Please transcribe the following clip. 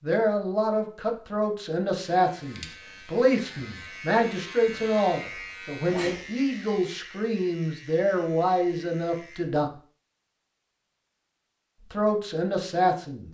They're a lot of cutthroats and assassins, policemen, magistrates and all, but when the eagle screams they're wise enough to duck. Cutthroats and assassins.